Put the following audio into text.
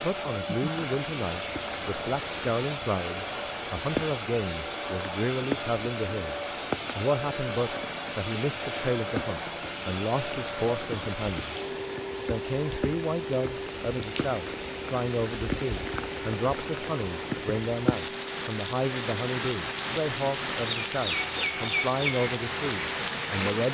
Put on a gloomy winter night, with black scowling clouds, a hunter of game was drearily travelling the hills, and what happened but that he missed the trail of the hunt, and lost his horse and companions. There came 3 white doves out of the south, flying over the sea, and drops of honey were in their mouths from the hive of the honey bee. Grey hawks out of the south come flying over the sea, and the red